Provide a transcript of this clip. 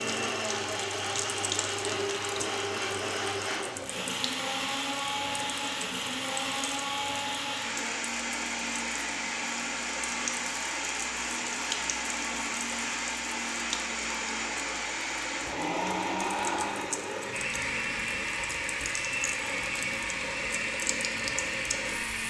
(no speech)